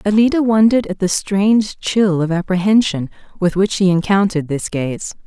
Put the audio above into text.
Alida wondered at the strange chill of apprehension with which she encountered this gaze.